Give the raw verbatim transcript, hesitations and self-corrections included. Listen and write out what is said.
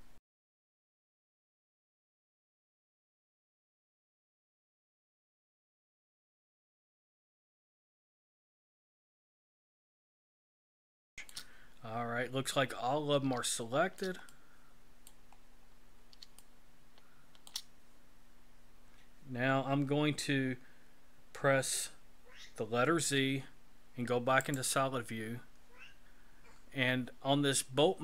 All right, looks like all of them are selected. Now I'm going to press the letter Z and go back into solid view, and on this bolt